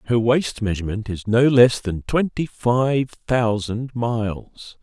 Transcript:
Her waist measurement is no less than 25,000 miles.